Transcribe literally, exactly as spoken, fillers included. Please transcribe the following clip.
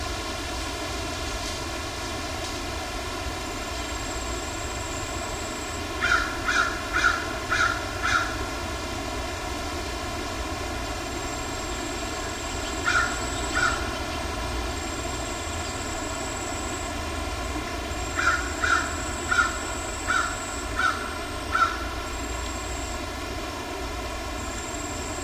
(no speech)